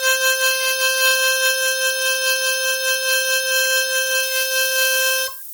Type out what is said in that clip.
(no speech)